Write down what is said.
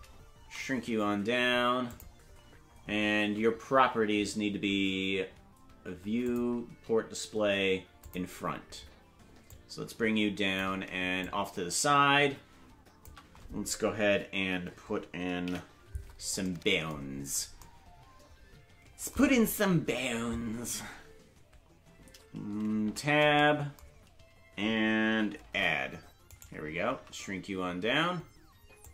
Shrink you on down. And your properties need to be a view, port display, in front. So let's bring you down and off to the side. Let's go ahead and put in some bones. Let's put in some bones. Tab. And add. Here we go. Shrink you on down.